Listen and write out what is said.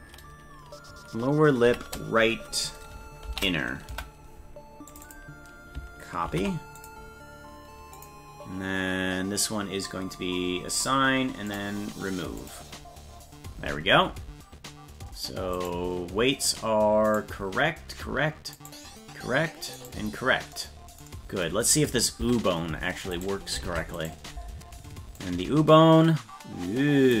Lower lip, right, inner. Copy. And then this one is going to be assign and then remove. There we go. So weights are correct, correct, correct, and correct. Good. Let's see if this U-bone actually works correctly. And the U-bone,